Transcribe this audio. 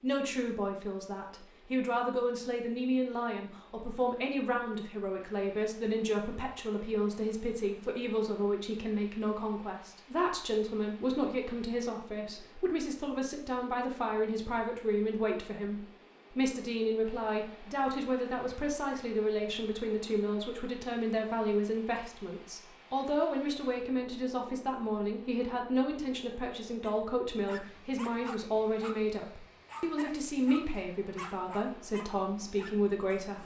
No true boy feels that. He would rather go and slay the Nemean lion, or perform any round of heroic labours, than endure perpetual appeals to his pity for evils over which he can make no conquest. That gentleman was not yet come to his office. Would Mrs. Tulliver sit down by the fire in his private room and wait for him? Mr. Deane, in reply, doubted whether that was precisely the relation between the two mills which would determine their value as investments. Although when Mr. Wakem entered his office that morning he had had no intention of purchasing Dorlcote Mill, his mind was already made up. "You will live to see me pay everybody, father," said Tom, speaking with a great effort.